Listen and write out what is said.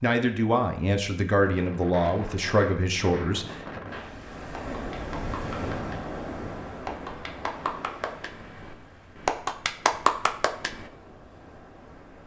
"Neither do I," answered the guardian of the law with a shrug of his shoulders.